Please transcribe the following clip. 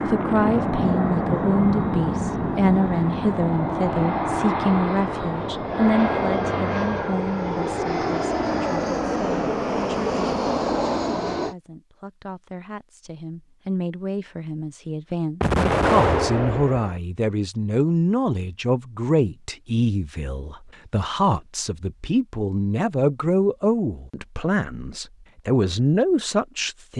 With a cry of pain like a wounded beast, Anna ran hither and thither, seeking a refuge, and then fled to the one home and resting place of her troubled soul. The peasant plucked off their hats to him, and made way for him as he advanced. Because in Horai there is no knowledge of great evil. The hearts of the people never grow old. Plans. There was no such thing.